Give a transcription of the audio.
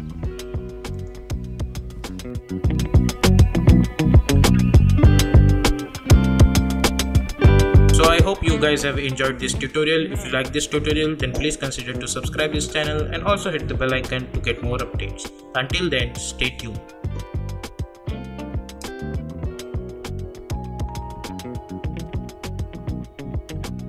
So I hope you guys have enjoyed this tutorial. If you like this tutorial, then please consider to subscribe this channel and also hit the bell icon to get more updates. Until then, stay tuned.